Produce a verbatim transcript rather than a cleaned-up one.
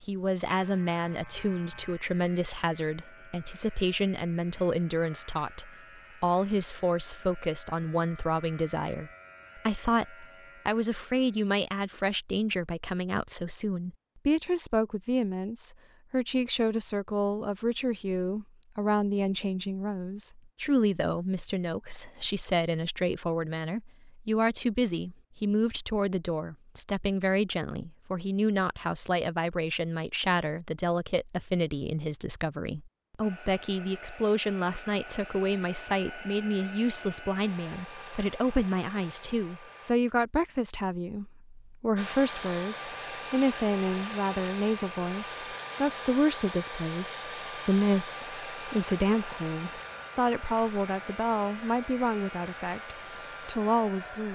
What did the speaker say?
He was as a man attuned to a tremendous hazard, anticipation and mental endurance taut, all his force focused on one throbbing desire. I thought, I was afraid you might add fresh danger by coming out so soon. Beatrice spoke with vehemence. Her cheeks showed a circle of richer hue around the unchanging rose. Truly though, Mister Noakes, she said in a straightforward manner, you are too busy. He moved toward the door, stepping very gently, for he knew not how slight a vibration might shatter the delicate affinity in his discovery. Oh, Becky, the explosion last night took away my sight, made me a useless blind man, but it opened my eyes too. So you got breakfast, have you? Were her first words, in a thin and rather nasal voice. That's the worst of this place. The mist. It's a damp cold. Thought it probable that the bell might be rung without effect, till all was blue.